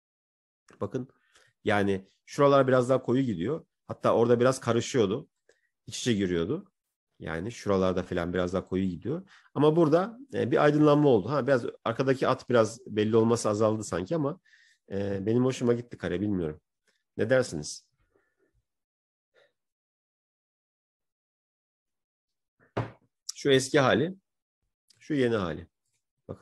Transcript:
Bakın yani şuralar biraz daha koyu gidiyor. Hatta orada biraz karışıyordu. İç içe giriyordu. Yani şuralarda falan biraz daha koyu gidiyor. Ama burada bir aydınlanma oldu. Biraz arkadaki at biraz belli olması azaldı sanki ama benim hoşuma gitti kare, bilmiyorum. Ne dersiniz? Şu eski hali, şu yeni hali.